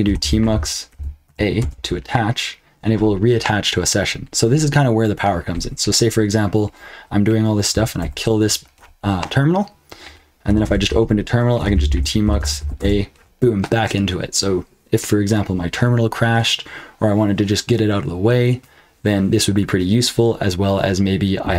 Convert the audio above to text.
you do tmux a to attach, and it will reattach to a session. So this is kind of where the power comes in. So say, for example, I'm doing all this stuff and I kill this terminal. And then if I just open a terminal, I can just do tmux a, boom, back into it. So if, for example, my terminal crashed or I wanted to just get it out of the way, then this would be pretty useful, as well as maybe I